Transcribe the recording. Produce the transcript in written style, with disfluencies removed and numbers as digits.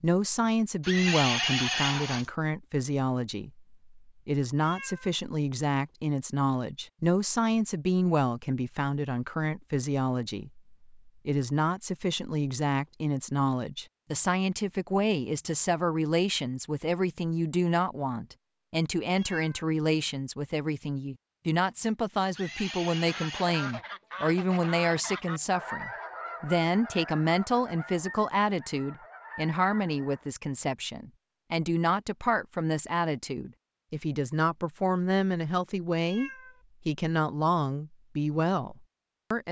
No science of being well can be founded on current physiology. It is not sufficiently exact in its knowledge. No science of being well can be founded on current physiology. It is not sufficiently exact in its knowledge. The scientific way is to sever relations with everything you do not want, and to enter into relations with everything you do not sympathize with people when they complain, or even when they are sick and suffering. Then take a mental and physical attitude in harmony with this conception, and do not depart from this attitude. If he does not perform them in a healthy way, he cannot long be well.